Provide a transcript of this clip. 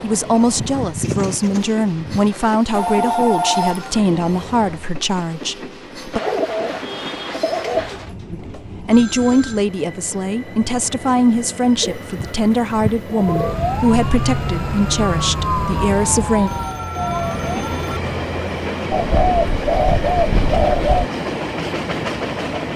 He was almost jealous of Rosamond Jernan when he found how great a hold she had obtained on the heart of her charge. And he joined Lady Eversley in testifying his friendship for the tender-hearted woman who had protected and cherished the heiress of Rain.